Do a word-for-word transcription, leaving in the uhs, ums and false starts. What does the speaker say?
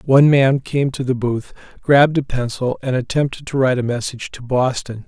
One man came to the booth, grabbed a pencil, and attempted to write a message to Boston.